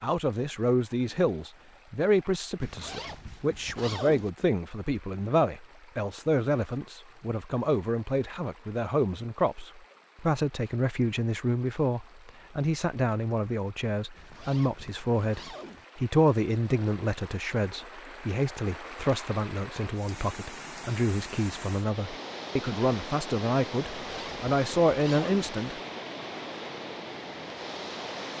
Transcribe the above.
Out of this rose these hills, very precipitously, which was a very good thing for the people in the valley, else those elephants would have come over and played havoc with their homes and crops. Rat had taken refuge in this room before, and he sat down in one of the old chairs and mopped his forehead. He tore the indignant letter to shreds. He hastily thrust the banknotes into one pocket and drew his keys from another. It could run faster than I could, and I saw it in an instant.